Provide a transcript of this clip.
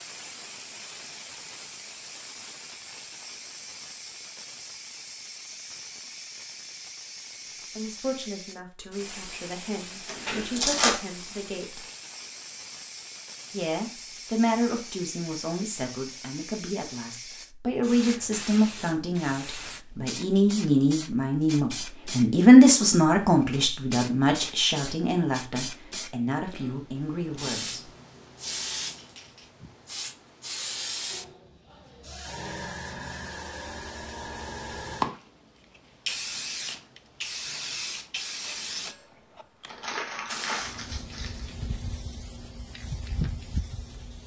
and was fortunate enough to recapture the hen, which he took with him to the gate. Here the matter of choosing was only settled amicably at last by a rigid system of counting out by eeny, meeny, miny, mo, and even this was not accomplished without much shouting and laughter, and not a few angry words.